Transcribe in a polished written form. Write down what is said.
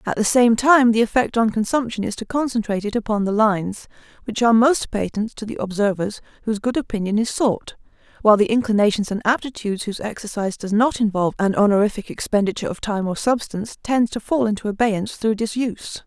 At the same time, the effect on consumption is to concentrate it upon the lines, which are most patent to the observers whose good opinion is sought, while the inclinations and aptitudes whose exercise does not involve an honorific expenditure of time or substance tends to fall into abeyance through disuse.